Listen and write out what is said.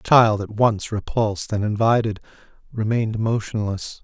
Child, at once repulsed and invited, remained motionless.